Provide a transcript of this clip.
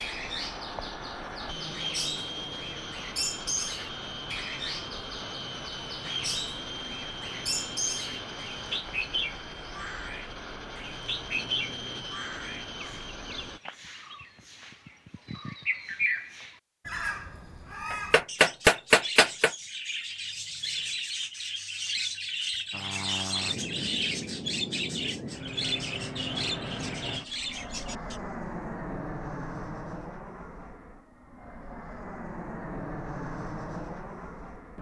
(no speech)